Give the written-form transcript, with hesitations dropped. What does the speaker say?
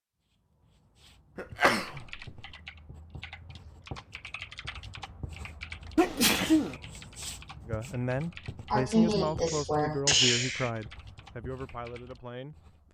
And then, placing his mouth close to the girl's ear, he cried, "Have you ever piloted a plane?"